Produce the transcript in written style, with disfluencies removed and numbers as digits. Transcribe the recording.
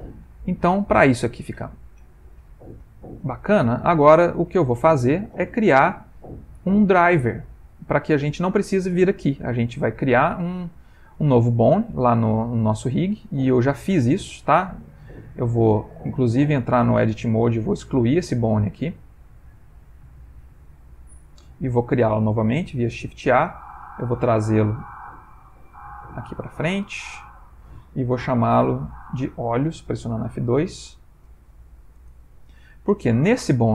Então, para isso aqui ficar bacana, agora o que eu vou fazer é criar um driver, para que a gente não precise vir aqui. A gente vai criar um novo bone lá no nosso rig, e eu já fiz isso, tá? Eu vou, inclusive, entrar no Edit Mode e vou excluir esse bone aqui. E vou criá-lo novamente via Shift A. Eu vou trazê-lo aqui para frente e vou chamá-lo de olhos, pressionando F2. Porque nesse bone